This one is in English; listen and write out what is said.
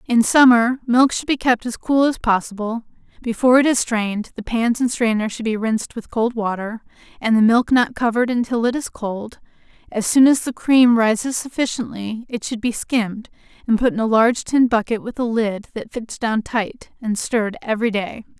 In summer, milk should be kept as cool as possible. Before it is strained, the pans and strainer should be rinsed with cold water, and the milk not covered until it is cold. As soon as the cream rises sufficiently, it should be skimmed and put in a large tin bucket with a lid that fits down tight and stirred every day.